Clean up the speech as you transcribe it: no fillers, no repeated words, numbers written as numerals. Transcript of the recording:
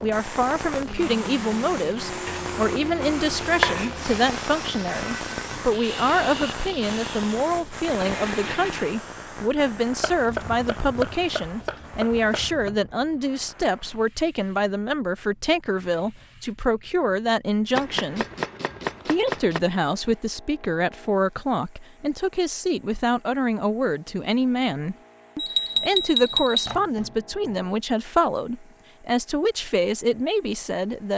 we are far from imputing evil motives, or even indiscretion, to that functionary, but we are of opinion that the moral feeling of the country would have been served by the publication, and we are sure that undue steps were taken by the member for Tankerville to procure that injunction. He entered the House with the Speaker at 4 o'clock, and took his seat without uttering a word to any man, and to the correspondence between them which had followed, as to which phase it may be said that